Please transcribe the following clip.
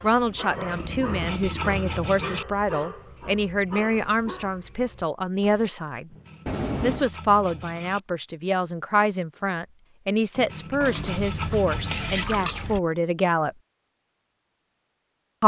Ronald shot down 2 men who sprang at the horse's bridle, and he heard Mary Armstrong's pistol on the other side. This was followed by an outburst of yells and cries in front, and he set spurs to his horse and dashed forward at a gallop.